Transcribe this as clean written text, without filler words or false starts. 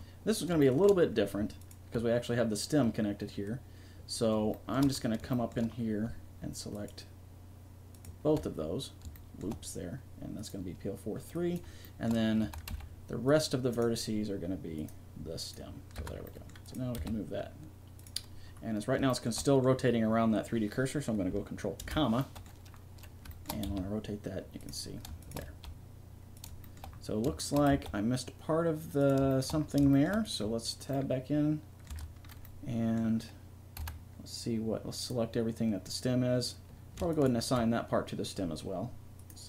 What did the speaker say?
This is going to be a little bit different because we actually have the stem connected here. So I'm just going to come up in here and select both of those loops there, and that's going to be PL4-3, and then the rest of the vertices are going to be the stem. So there we go. So now we can move that. And it's right now it's still rotating around that 3D cursor, so I'm going to go Control comma, and when I rotate that, you can see there. So it looks like I missed part of the something there, so let's tab back in, and let's see what, let's select everything that the stem is. Probably go ahead and assign that part to the stem as well.